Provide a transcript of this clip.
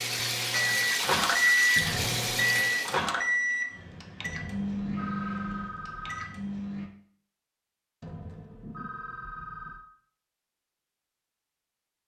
(no speech)